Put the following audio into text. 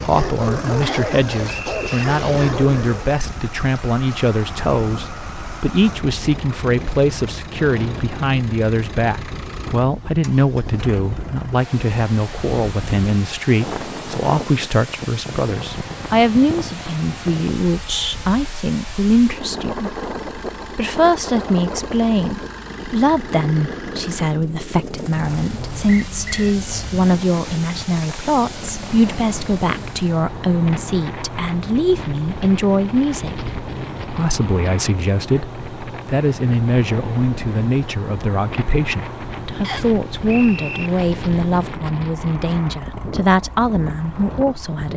Hawthorne and Mr. Hedges were not only doing their best to trample on each other's toes, but each was seeking for a place of security behind the other's back. Well, I didn't know what to do, not liking to have no quarrel with him in the street, so off we starts for his brother's. I have news of him for you which I think will interest you. But first let me explain. Love, then, she said with affected merriment, since 'tis one of your imaginary plots, you'd best go back to your own seat and leave me enjoy the music. Possibly, I suggested. That is in a measure owing to the nature of their occupation. Her thoughts wandered away from the loved one who was in danger to that other man who also had